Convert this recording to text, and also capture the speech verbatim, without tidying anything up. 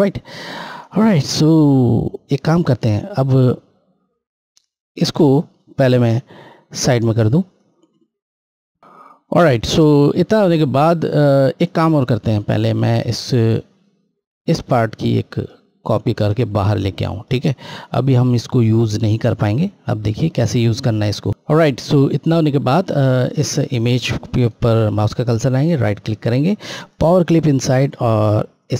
Right right so एक काम करते हैं, अब इसको पहले मैं साइड में कर दूं। ऑलराइट सो इतना होने के बाद एक काम और करते हैं, पहले मैं इस इस पार्ट की एक कॉपी करके बाहर लेके आऊँ, ठीक है। अभी हम इसको यूज़ नहीं कर पाएंगे, अब देखिए कैसे यूज़ करना है इसको। ऑलराइट सो इतना होने के बाद इस इमेज के ऊपर माउस का कर्सर लाएंगे, राइट क्लिक करेंगे, पावर क्लिप इनसाइड, और इस